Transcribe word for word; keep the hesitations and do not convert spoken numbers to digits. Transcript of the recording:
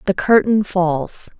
The curtain falls.